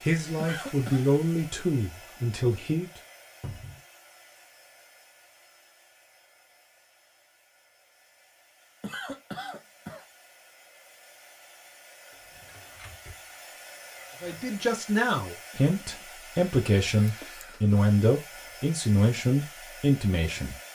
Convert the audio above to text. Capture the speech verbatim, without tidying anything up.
His life would be lonely too, until he'd... I did just now. Hint, implication, innuendo, insinuation, intimation.